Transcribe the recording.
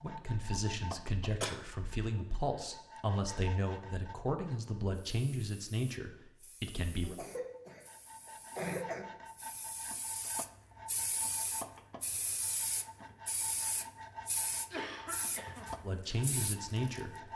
What can physicians conjecture from feeling the pulse, unless they know that according as the blood changes its nature, it can be blood changes its nature,